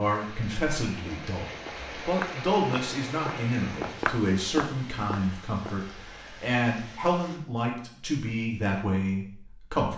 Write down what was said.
are confessedly dull. But dullness is not inimical to a certain kind of comfort, and Helen liked to be that way comforted.